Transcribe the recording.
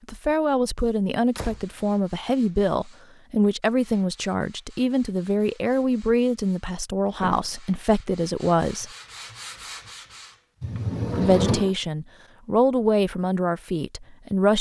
The farewell was put in the unexpected form of a heavy bill, in which everything was charged, even to the very air we breathed in the pastoral house, infected as it was. The vegetation rolled away from under our feet and rushed